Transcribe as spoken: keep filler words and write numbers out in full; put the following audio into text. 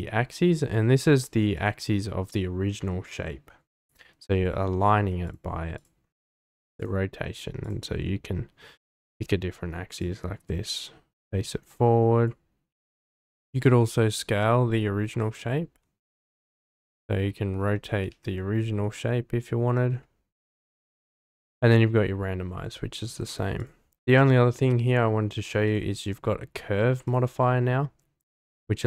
axes, and this is the axes of the original shape. So you're aligning it by it, the rotation, and so you can pick a different axis like this, face it forward. You could also scale the original shape. So you can rotate the original shape if you wanted. And then you've got your randomize, which is the same. The only other thing here I wanted to show you is you've got a curve modifier now, which